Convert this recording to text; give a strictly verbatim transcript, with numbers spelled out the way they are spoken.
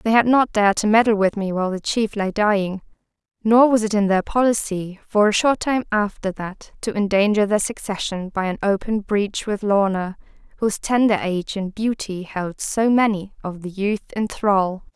They had not dared to meddle with me while the chief lay dying, nor was it in their policy, for a short time after that, to endanger their succession by an open breach with Lorna, whose tender age and beauty held so many of the youth in thrall.